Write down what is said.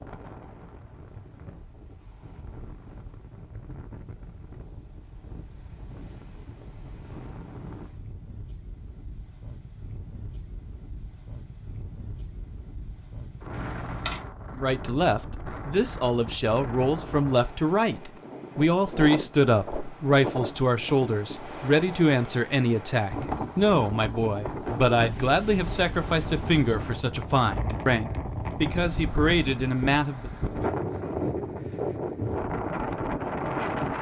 Right to left, this olive shell rolls from left to right. We all three stood up, rifles to our shoulders, ready to answer any attack. No, my boy, but I'd gladly have sacrificed a finger for such a find. Frank, because he paraded in a mat of